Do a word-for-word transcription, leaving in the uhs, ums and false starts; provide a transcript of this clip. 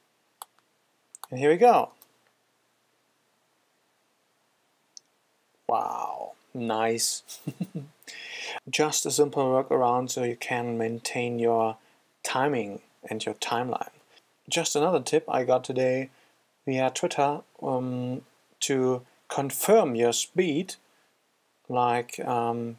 And here we go. Wow, nice. Just a simple workaround so you can maintain your timing and your timeline. Just another tip I got today via Twitter um, to confirm your speed, like um,